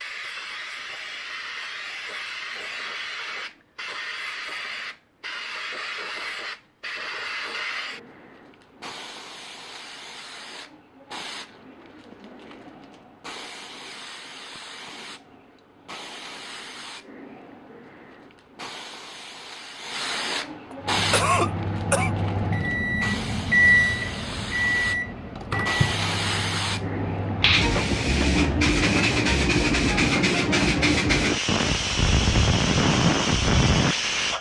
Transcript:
(no speech)